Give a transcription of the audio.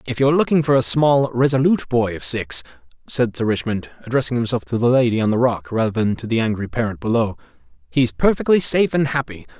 "If you're looking for a small, resolute boy of 6, said Sir Richmond, addressing himself to the lady on the rock rather than to the angry parent below, "he's perfectly safe and happy,